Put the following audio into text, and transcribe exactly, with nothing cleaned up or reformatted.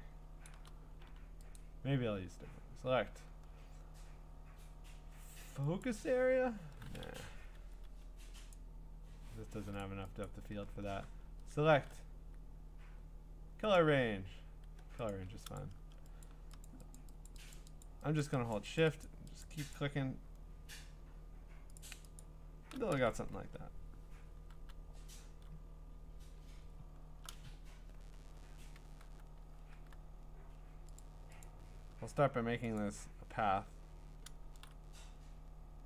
Maybe I'll use different. Select. Focus area? Nah. This doesn't have enough depth of field for that. Select. Color range. Color range is fine. I'm just gonna hold shift, just keep clicking until I got something like that. I'll start by making this a path.